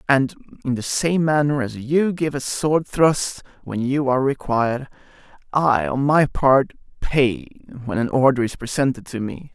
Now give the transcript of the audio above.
And in the same manner as you give a sword thrust when you are required, I, on my part, pay when an order is presented to me.